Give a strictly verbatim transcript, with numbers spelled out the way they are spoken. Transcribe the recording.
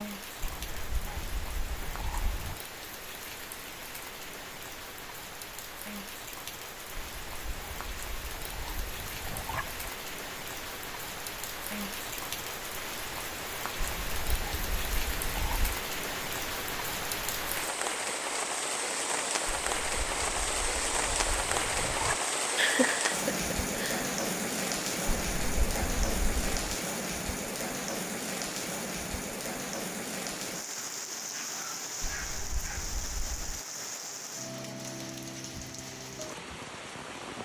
(no speech)